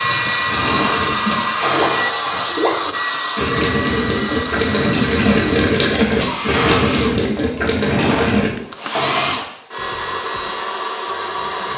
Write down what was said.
(no speech)